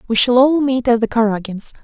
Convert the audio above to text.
We shall all meet at the Karagins.